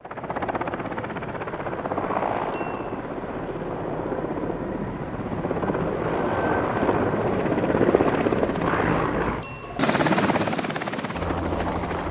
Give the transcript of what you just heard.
(no speech)